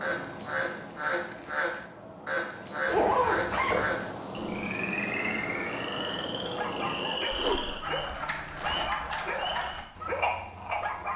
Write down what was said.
(no speech)